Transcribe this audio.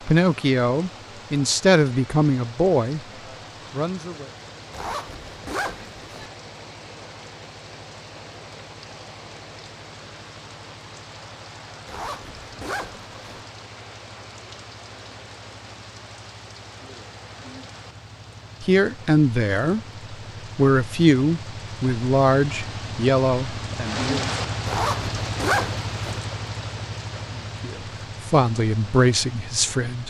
Pinocchio, instead of becoming a boy, runs away. Here and there were a few with large yellow and fondly embracing his friend.